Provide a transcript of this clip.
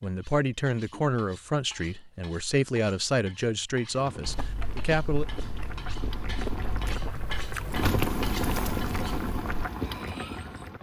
When the party turned the corner of Front Street and were safely out of sight of Judge Straight's office, the Capitol...